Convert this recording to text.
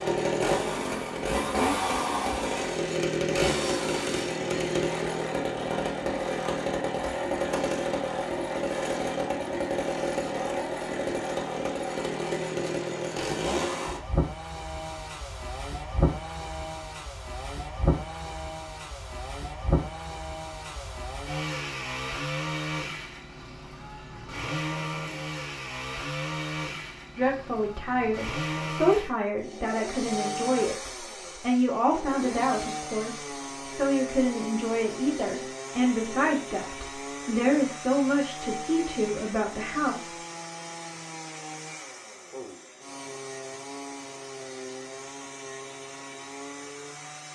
Dreadfully tired, so tired that I couldn't enjoy it. And you all found it out, of course, so you couldn't enjoy it either. And besides that, there is so much to see to about the house.